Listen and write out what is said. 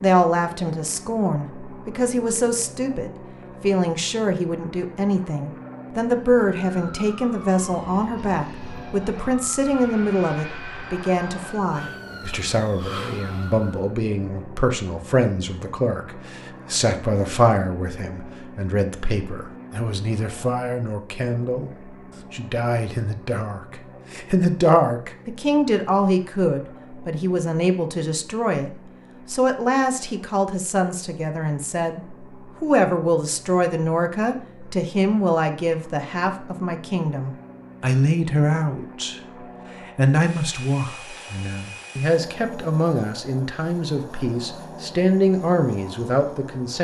They all laughed him to scorn because he was so stupid, feeling sure he wouldn't do anything. Then the bird, having taken the vessel on her back, with the prince sitting in the middle of it, began to fly. Mr. Sowerberry and Bumble, being personal friends of the clerk, sat by the fire with him and read the paper. There was neither fire nor candle. She died in the dark. In the dark! The king did all he could, but he was unable to destroy it. So at last he called his sons together and said, "Whoever will destroy the Norika, to him will I give the half of my kingdom." I laid her out, and I must walk now. He has kept among us in times of peace standing armies without the consent